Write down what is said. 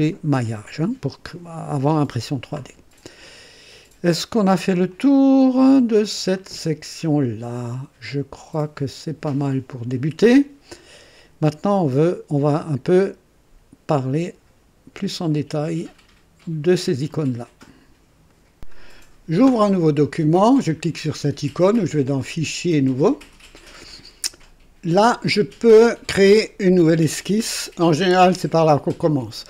maillage pour avoir impression 3D. Est-ce qu'on a fait le tour de cette section-là? Je crois que c'est pas mal pour débuter. Maintenant, on va un peu parler plus en détail de ces icônes-là. J'ouvre un nouveau document, je clique sur cette icône, je vais dans Fichier nouveau. Là, je peux créer une nouvelle esquisse. En général, c'est par là qu'on commence.